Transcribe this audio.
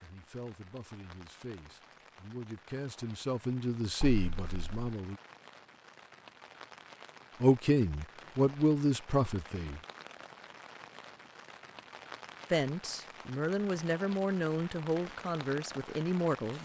and he felt the buffeting his face, and would have cast himself into the sea, but his mamma was, O king, what will this profit thee? Thence Merlin was never more known to hold converse with any mortal